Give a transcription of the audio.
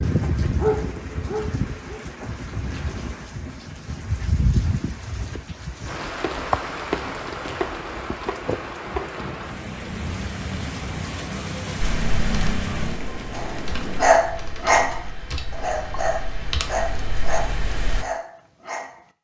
(no speech)